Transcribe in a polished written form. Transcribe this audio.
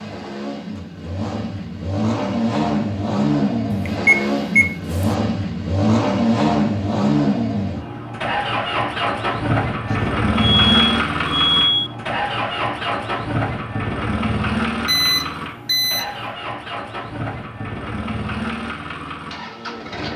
(no speech)